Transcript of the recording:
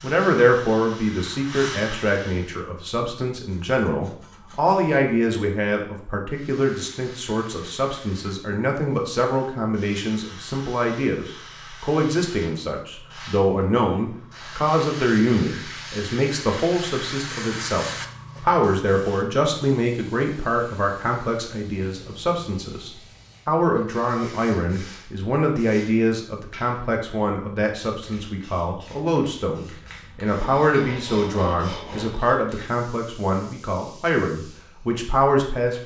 Whatever therefore be the secret abstract nature of substance in general, all the ideas we have of particular distinct sorts of substances are nothing but several combinations of simple ideas, coexisting in such, though unknown, cause of their union, as makes the whole subsist of itself. Powers, therefore, justly make a great part of our complex ideas of substances. Power of drawing iron is one of the ideas of the complex one of that substance we call a lodestone, and a power to be so drawn is a part of the complex one we call iron, which powers pass